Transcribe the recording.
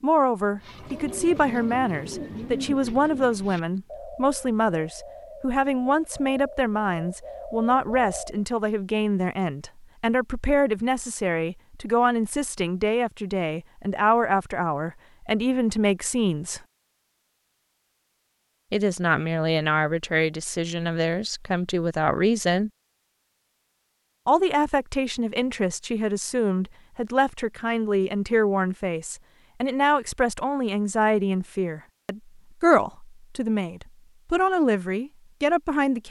Moreover, he could see by her manners that she was one of those women, mostly mothers, who having once made up their minds will not rest until they have gained their end, and are prepared, if necessary, to go on insisting day after day and hour after hour, and even to make scenes. It is not merely an arbitrary decision of theirs, come to without reason. All the affectation of interest she had assumed had left her kindly and tear-worn face, and it now expressed only anxiety and fear. "Girl," to the maid, "put on a livery, get up behind the